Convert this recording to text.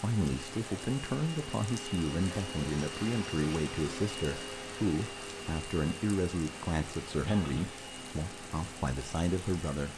Finally, Stapleton turned upon his heel and beckoned in a peremptory way to his sister, who, after an irresolute glance at Sir Henry, walked off by the side of her brother.